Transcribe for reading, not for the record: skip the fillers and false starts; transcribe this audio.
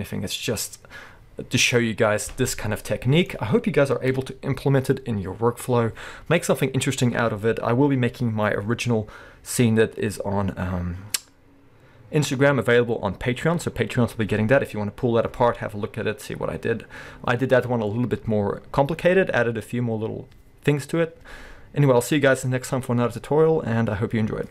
anything. It's just to show you guys this kind of technique. I hope you guys are able to implement it in your workflow, make something interesting out of it. I will be making my original scene that is on Instagram available on Patreon, so Patreons will be getting that. If you want to pull that apart, have a look at it, see what I did. I did that one a little bit more complicated, added a few more little things to it. Anyway, I'll see you guys next time for another tutorial, and I hope you enjoyed.